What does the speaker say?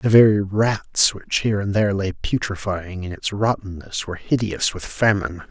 The very rats which here and there lay putrefying in its rottenness were hideous with famine.